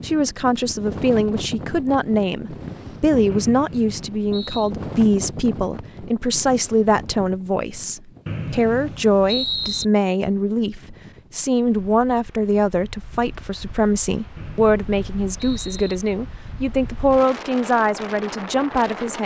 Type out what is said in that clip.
She was conscious of a feeling which she could not name. Billy was not used to being called "these people" in precisely that tone of voice. Terror, joy, dismay, and relief seemed one after the other to fight for supremacy. Word of making his goose as good as new. You'd think the poor old king's eyes were ready to jump out of his head.